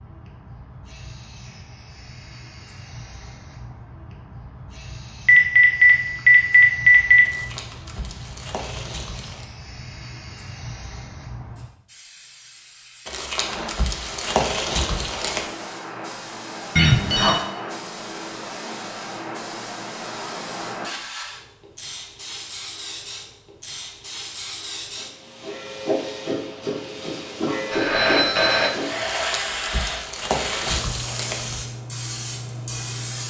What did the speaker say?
(no speech)